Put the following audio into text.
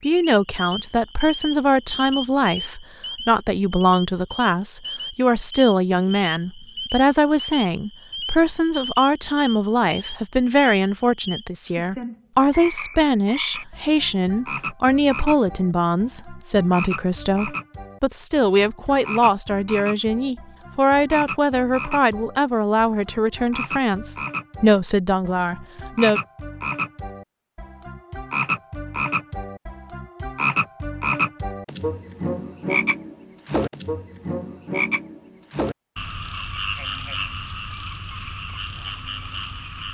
You know, Count, that persons of our time of life, not that you belong to the class, you are still a young man, but as I was saying, persons of our time of life have been very unfortunate this year. Are they Spanish, Haitian, or Neapolitan bonds? Said Monte Cristo. But still we have quite lost our dear Eugénie, for I doubt whether her pride will ever allow her to return to France. No, said Danglars. No.